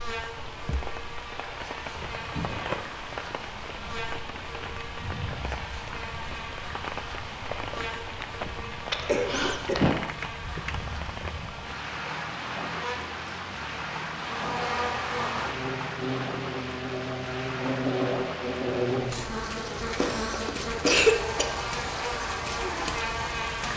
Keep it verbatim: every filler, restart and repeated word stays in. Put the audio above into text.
(no speech)